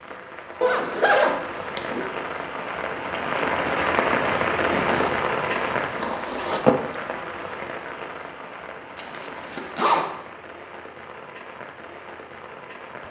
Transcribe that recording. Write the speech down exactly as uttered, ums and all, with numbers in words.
(no speech)